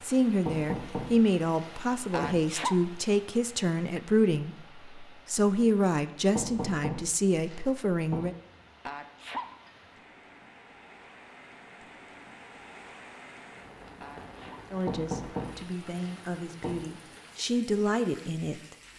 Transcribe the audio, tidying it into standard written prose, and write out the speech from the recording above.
Seeing her there, he made all possible haste to take his turn at brooding. So he arrived just in time to see a pilfering villages to be vain of his beauty. She delighted in it.